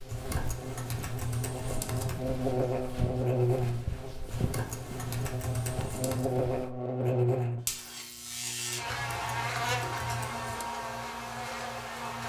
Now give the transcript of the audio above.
(no speech)